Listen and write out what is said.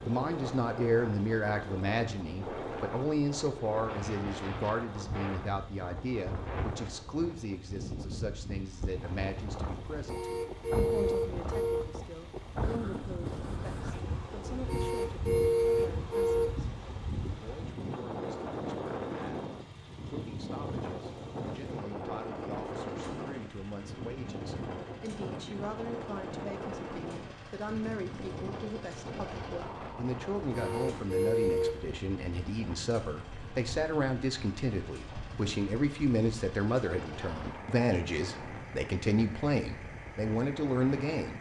The mind does not err in the mere act of imagining, but only insofar as it is regarded as being without the idea, which excludes the existence of such things as it imagines to be present. I'm going to be a technical skill, along with those effects, but some of the short of including stoppages, generally entitled the officer's spring to a month's wages. Indeed, she rather inclined to make his opinion that unmarried people do the best public work. When the children got home from the nutting expedition and had eaten supper, they sat around discontentedly, wishing every few minutes that their mother had returned. Advantages, they continued playing. They wanted to learn the game.